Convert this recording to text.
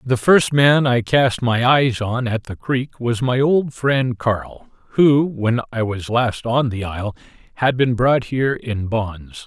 The first man I cast my eyes on at the creek was my old friend Carl, who, when I was last on the isle, had been brought here in bonds.